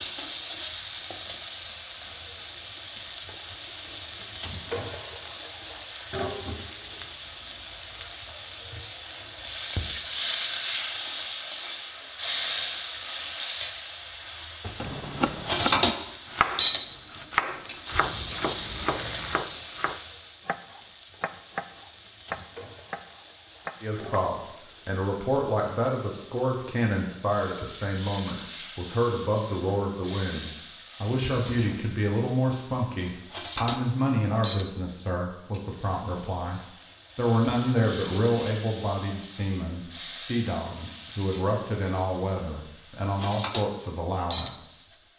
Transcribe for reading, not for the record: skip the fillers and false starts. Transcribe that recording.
Of Prague, and a report like that of a score of cannons fired at the same moment was heard above the roar of the winds. "I wish our beauty could be a little more spunky. Time is money in our business, sir," was the prompt reply. There were none there but real able-bodied seamen, sea dogs, who had roughed it in all weather, and on all sorts of allowance.